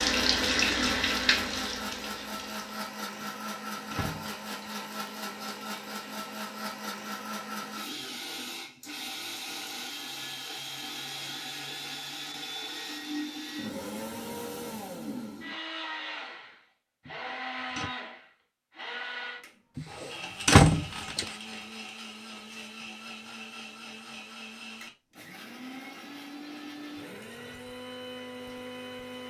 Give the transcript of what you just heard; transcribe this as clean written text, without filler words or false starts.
(no speech)